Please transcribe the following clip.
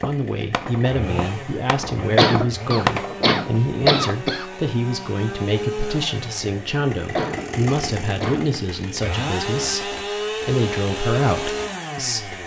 On the way, he met a man who asked him where he was going, and he answered that he was going to make a petition to Singh Chando, who must have had witnesses in such a business, and they drove her out.